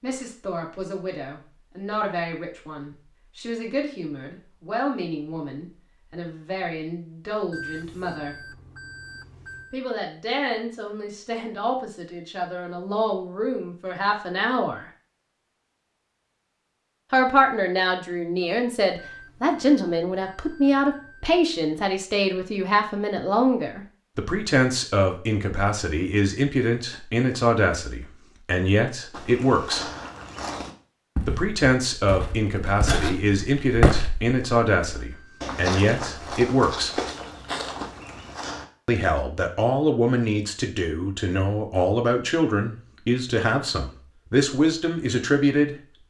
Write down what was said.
Mrs. Thorpe was a widow, and not a very rich one. She was a good-humoured, well-meaning woman, and a very indulgent mother. People that dance only stand opposite each other in a long room for half an hour. Her partner now drew near and said, "That gentleman would have put me out of patience had he stayed with you half a minute longer." The pretense of incapacity is impudent in its audacity, and yet it works. The pretense of incapacity is impudent in its audacity, and yet it works. Held that all a woman needs to do to know all about children is to have some. This wisdom is attributed